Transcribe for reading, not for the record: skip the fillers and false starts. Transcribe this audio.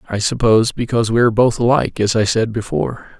I suppose because we're both alike, as I said before.